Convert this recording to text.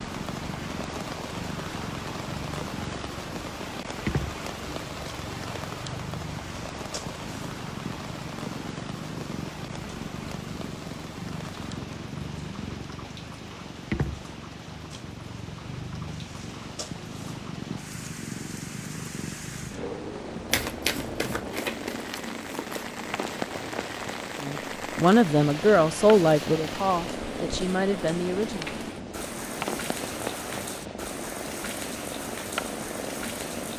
One of them, a girl, soul-like with a paw, that she might have been the original.